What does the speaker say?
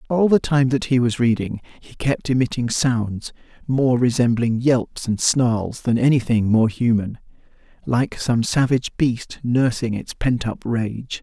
All the time that he was reading, he kept emitting sounds, more resembling yelps and snarls than anything more human, like some savage beast nursing its pent-up rage.